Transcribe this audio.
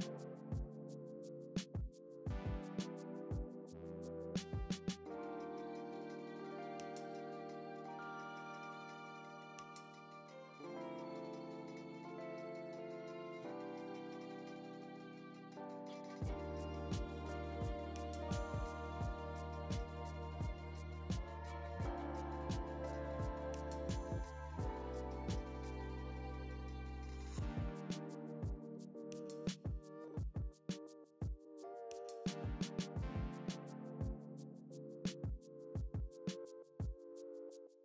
(no speech)